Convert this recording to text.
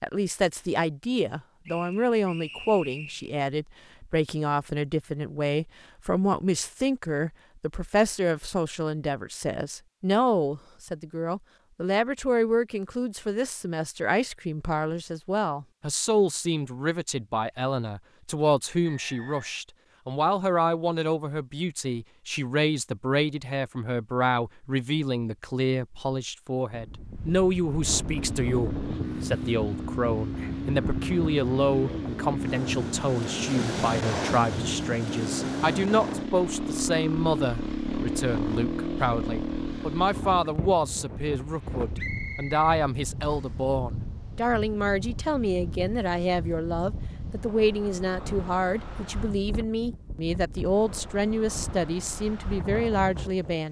At least that's the idea, though I'm really only quoting," she added, breaking off in a diffident way, "from what Miss Thinker, the professor of social endeavor, says." "No," said the girl. "The laboratory work includes for this semester ice cream parlors as well." Her soul seemed riveted by Eleanor, towards whom she rushed, and while her eye wandered over her beauty, she raised the braided hair from her brow, revealing the clear, polished forehead. "Know you who speaks to you?" said the old crone, in the peculiar low and confidential tone assumed by her tribe of strangers. "I do not boast the same mother," returned Luke proudly, "but my father was Sir Piers Rookwood, and I am his elder born." "Darling Margie, tell me again that I have your love, that the waiting is not too hard, that you believe in me." "Me that the old strenuous studies seem to be very largely abandoned.